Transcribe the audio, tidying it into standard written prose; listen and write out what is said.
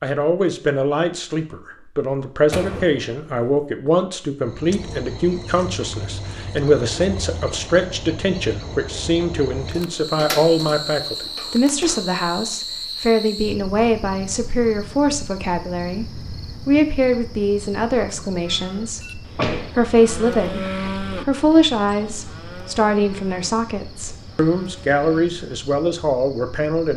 I had always been a light sleeper, but on the present occasion I woke at once to complete and acute consciousness, and with a sense of stretched attention which seemed to intensify all my faculties. The mistress of the house, fairly beaten away by superior force of vocabulary, reappeared with these and other exclamations, her face livid, her foolish eyes starting from their sockets. Rooms, galleries, as well as hall, were paneled